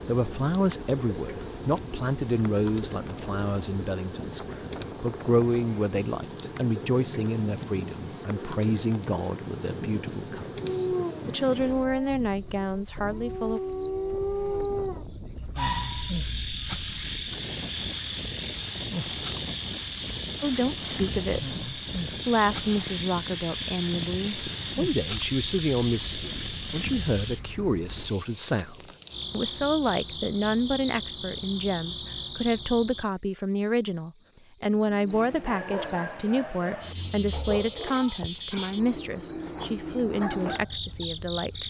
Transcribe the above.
There were flowers everywhere, not planted in rows like the flowers in Bellington Square, but growing where they liked and rejoicing in their freedom and praising God with their beautiful colours. The children were in their nightgowns, hardly full of... Oh, don't speak of it, laughed Mrs. Rockerbilt amiably. One day she was sitting on this seat when she heard a curious sort of sound. It was so alike that none but an expert in gems could have told the copy from the original, and when I bore the package back to Newport and displayed its contents to my mistress, she flew into an ecstasy of delight.